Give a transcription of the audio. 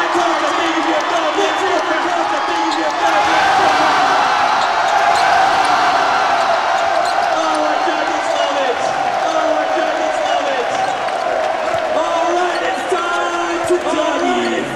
(no speech)